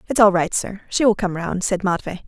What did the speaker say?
"It's all right, sir. She will come round," said Matvey.